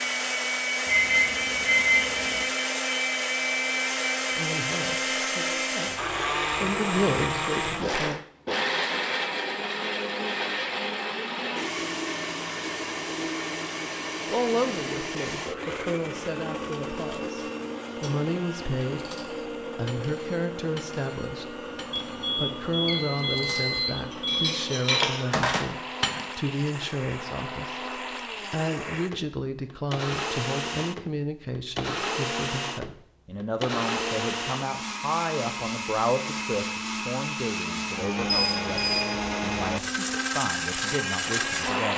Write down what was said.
Aha, okay. Underground, so it's all over with me, the Colonel said after a pause. The money was paid, and her character established, but Colonel Darlow sent back his share of the legacy to the insurance office, and rigidly declined to hold any communication with Rebecca. In another moment they had come out high up on the brow of the cliff of torn buildings that overhung the levee, and by a secret sign which did not wish them to go.